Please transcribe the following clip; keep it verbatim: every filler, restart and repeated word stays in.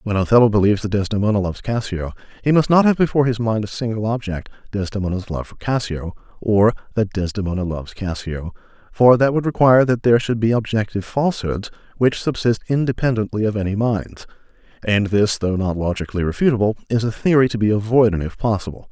When Othello believes that Desdemona loves Cassio, he must not have before his mind a single object, Desdemona's love for Cassio, or that Desdemona loves Cassio, for that would require that there should be objective falsehoods which subsist independently of any minds. And this, though not logically refutable, is a theory to be avoided if possible.